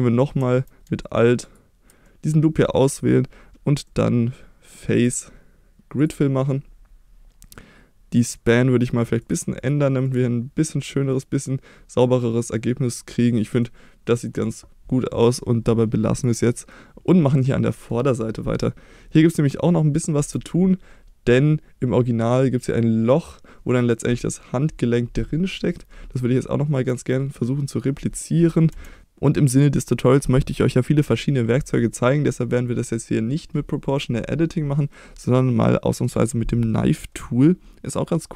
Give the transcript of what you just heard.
Nochmal mit Alt diesen Loop hier auswählen und dann Face Grid Fill machen. Die Span würde ich mal vielleicht ein bisschen ändern, damit wir ein bisschen schöneres, bisschen saubereres Ergebnis kriegen. Ich finde, das sieht ganz gut aus und dabei belassen wir es jetzt und machen hier an der Vorderseite weiter. Hier gibt es nämlich auch noch ein bisschen was zu tun, denn im Original gibt es hier ein Loch, wo dann letztendlich das Handgelenk drin steckt. Das würde ich jetzt auch nochmal ganz gerne versuchen zu replizieren. Und im Sinne des Tutorials möchte ich euch ja viele verschiedene Werkzeuge zeigen, deshalb werden wir das jetzt hier nicht mit Proportional Editing machen, sondern mal ausnahmsweise mit dem Knife Tool. Ist auch ganz